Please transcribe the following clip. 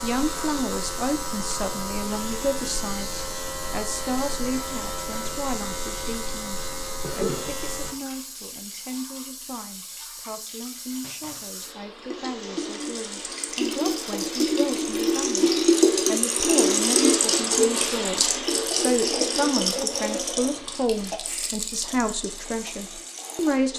Young flowers opened suddenly along the riversides, as stars leaped out when twilight was deepening, and thickets of myrtle and tendrils of vine cast lengthening shadows over the valley as they grew, and God went and dwelt in the valley, and the poor never wasn't restored, so that his barns became full of corn, and his house of treasure. He raised